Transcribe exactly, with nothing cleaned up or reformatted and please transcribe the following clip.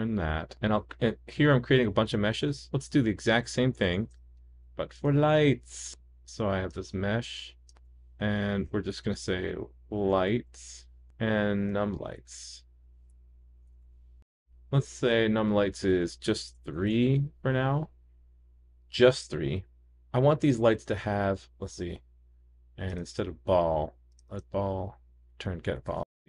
that, and I'll and here I'm creating a bunch of meshes. Let's do the exact same thing, but for lights. So I have this mesh, and we're just gonna say lights and num lights. Let's say num lights is just three for now. Just three. I want these lights to have, let's see, and instead of ball, let ball turn get ball.